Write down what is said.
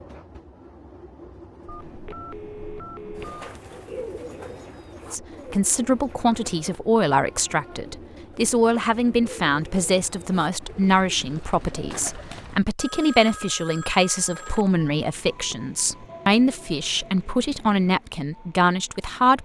Considerable quantities of oil are extracted, this oil having been found possessed of the most nourishing properties, and particularly beneficial in cases of pulmonary affections. Drain the fish and put it on a napkin garnished with hard